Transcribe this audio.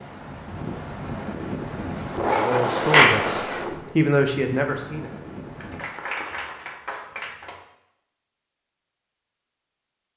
Old storybooks, even though she had never seen it.